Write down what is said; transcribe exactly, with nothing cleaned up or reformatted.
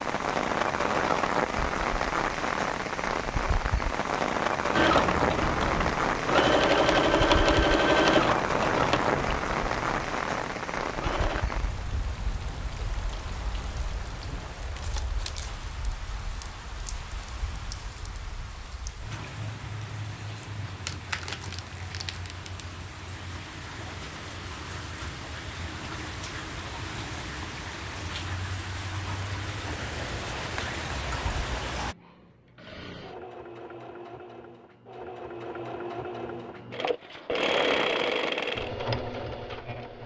(no speech)